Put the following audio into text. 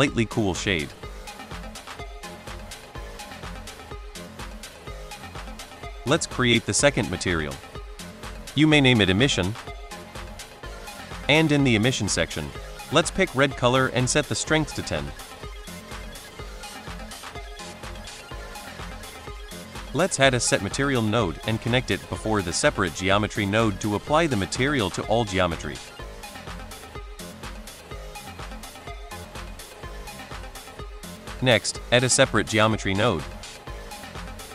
slightly cool shade. Let's create the second material. You may name it emission. And in the emission section, let's pick red color and set the strength to 10. Let's add a set material node and connect it before the separate geometry node to apply the material to all geometry. Next, add a separate geometry node.